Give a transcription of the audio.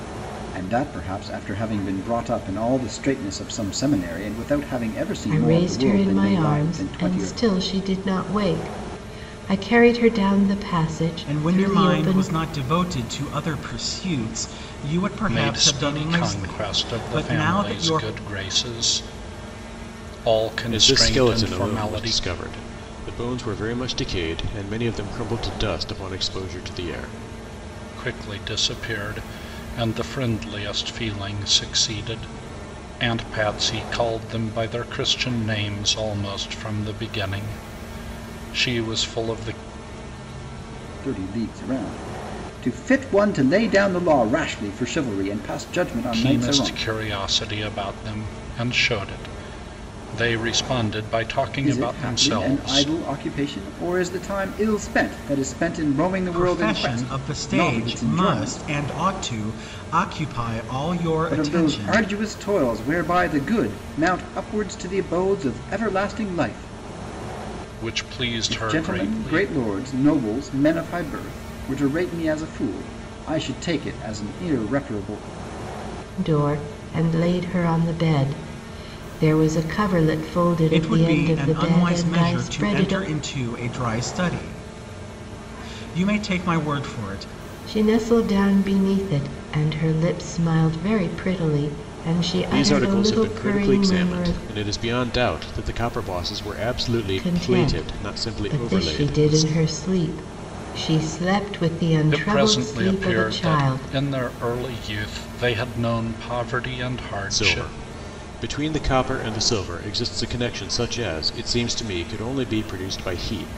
and that perhaps after having been brought up in all the straightness of some seminary, and without having ever seen more of the world than may lie within 20 or... I raised her in my arms, and still she did not wake. I carried her down the passage, and when your mind was not devoted to other pursuits, you would perhaps have done nicely. Conquest of the family's good graces, all constraint and formality discovered. The bones were very much decayed, and many of them crumbled to dust upon exposure to the air. Quickly disappeared, and the friendliest feeling succeeded. Aunt Patsy called them by their Christian names almost from the beginning. She was full of the 30 leagues around. To fit one to lay down the law rashly for chivalry and pass judgment on keenest curiosity about them, and showed it. They responded by talking about themselves. Is it an idle occupation, or is the time ill spent that is spent in roaming the world in quest of the stage must and ought to occupy all your attention. But of those arduous toils whereby the good mount upwards to the abodes of everlasting life, which pleased her gentlemen, great lords, nobles, men of high birth, were to rate me as a fool, I should take it as an irreparable door, and laid her on the bed. There was a coverlet folded at the end of the bed, and I spread it over into a dry study. You may take my word for it. She nestled down beneath it, and her lips smiled very prettily, and she uttered a little purring murmur, and it is beyond doubt that the copper bosses were absolutely plated, not simply overlaid. But this she did in her sleep. She slept with the untroubled sleep of a child. In their early youth they had known poverty and hardship. Silver. Between the copper and the silver exists a connection such as, it seems to me, could only be produced by heat.